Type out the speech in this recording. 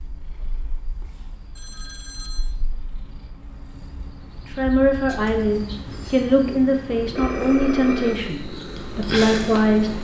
Tremor of our eyelids can look in the face not only temptation, but likewise